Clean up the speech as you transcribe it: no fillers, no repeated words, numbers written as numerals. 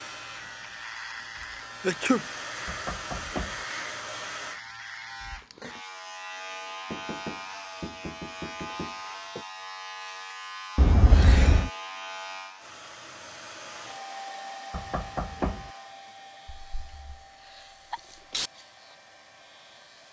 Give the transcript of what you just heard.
Achoo.